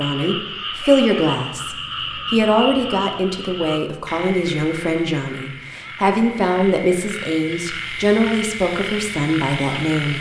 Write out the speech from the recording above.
Johnny, fill your glass. He had already got into the way of calling his young friend Johnny, having found that Mrs. Ames generally spoke of her son by that name.